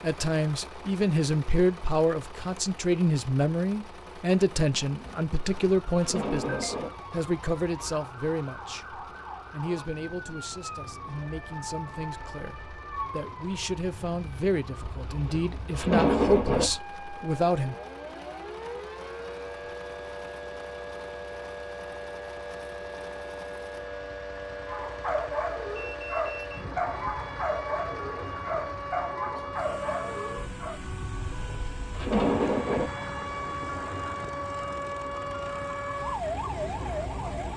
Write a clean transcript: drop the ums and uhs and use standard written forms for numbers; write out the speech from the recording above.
At times, even his impaired power of concentrating his memory and attention on particular points of business has recovered itself very much, and he has been able to assist us in making some things clear that we should have found very difficult indeed, if not hopeless, without him.